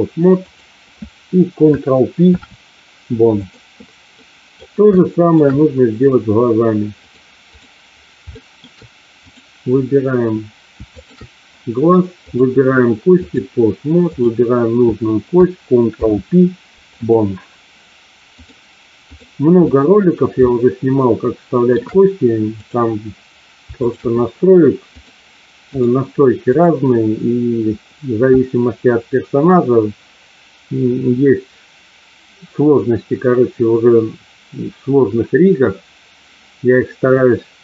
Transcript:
Mod и Ctrl-P Bone. То же самое нужно сделать с глазами. Выбираем глаз, выбираем кости, Post Mod, выбираем нужную кость, Ctrl-P Bone. Много роликов я уже снимал, как вставлять кости, там просто настройки разные, и в зависимости от персонажа есть сложности, короче, уже в сложных ригах. Я их стараюсь